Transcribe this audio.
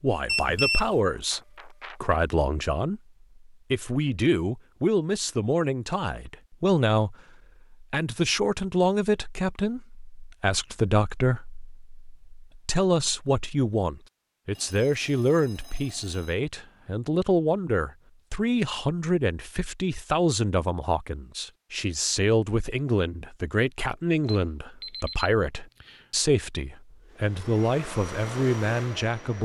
"Why, by the powers!" cried Long John. "If we do, we'll miss the morning tide." "Well now, and the short and long of it, Captain?" asked the doctor. "Tell us what you want." "It's there she learned pieces of 8, and little wonder. 350,000 of 'em, Hawkins. She's sailed with England, the great Captain England, the pirate. Safety, and the life of every man Jack aboard.